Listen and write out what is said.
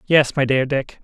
Yes, my dear Dick.